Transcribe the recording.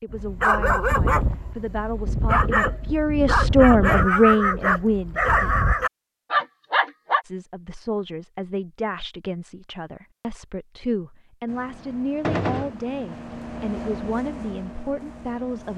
It was a wild fight, for the battle was fought in a furious storm of rain and wind, of the soldiers as they dashed against each other. Desperate too, and lasted nearly all day, and it was one of the important battles of